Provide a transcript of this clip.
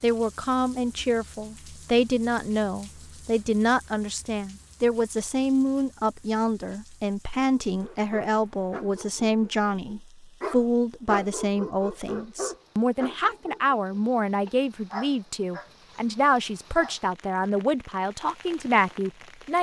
They were calm and cheerful. They did not know. They did not understand. There was the same moon up yonder, and panting at her elbow was the same Johnny, fooled by the same old things. More than half an hour more and I gave her leave to, and now she's perched out there on the woodpile talking to Matthew,